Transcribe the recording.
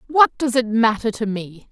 What does it matter to me?